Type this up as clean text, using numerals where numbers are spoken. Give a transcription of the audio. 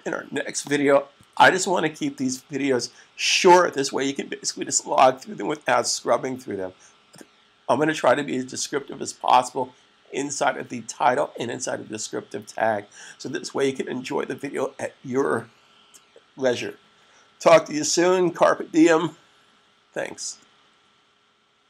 in our next video. I just want to keep these videos short. This way you can basically just log through them without scrubbing through them. I'm going to try to be as descriptive as possible inside of the title and inside of the descriptive tag. So this way you can enjoy the video at your leisure. Talk to you soon. Carpe diem. Thanks.